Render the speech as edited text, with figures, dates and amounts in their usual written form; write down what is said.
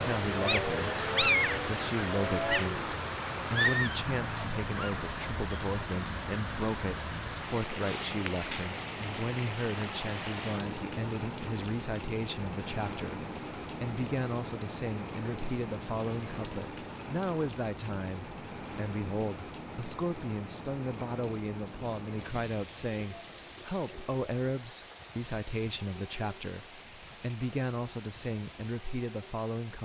Now he loveth her, but she loatheth him. And when he chanced to take an oath of triple divorcement, and broke it, forthright she left him. And when he heard her chant these lines, he ended his recitation of the chapter, and began also to sing, and repeated the following couplet: Now is thy time. And behold, a scorpion stung the Badawi in the palm, and he cried out, saying, Help, O Arabs! Recitation of the chapter, and began also to sing, and repeated the following couplet.